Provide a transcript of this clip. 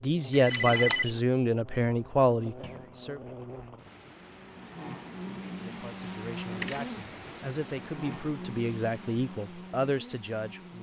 These yet, by their presumed and apparent equality, certainly the parts of duration exactly, as if they could be proved to be exactly equal. Others to judge